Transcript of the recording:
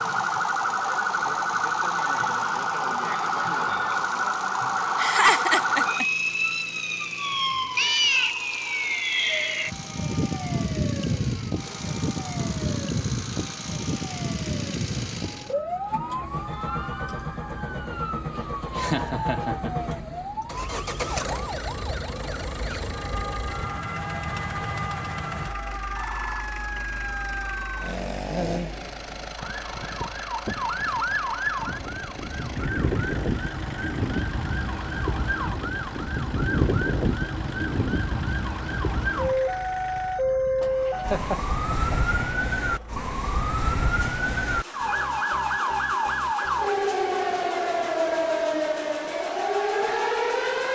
(no speech)